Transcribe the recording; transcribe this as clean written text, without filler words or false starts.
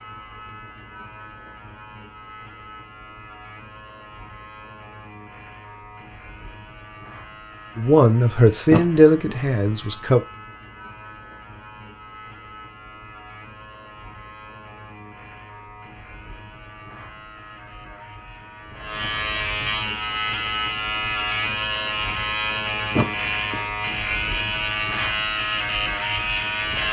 One of her thin, delicate hands was cupped.